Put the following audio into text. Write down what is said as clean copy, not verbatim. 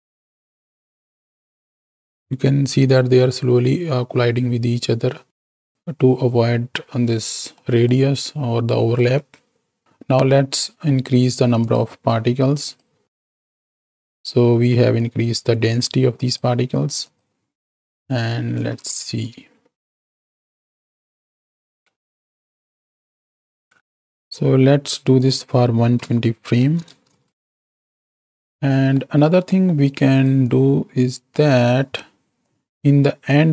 You can see that they are slowly colliding with each other to avoid this radius or the overlap. Now let's increase the number of particles. So we have increased the density of these particles, and let's see. So let's do this for 120 frame. And another thing we can do is that in the end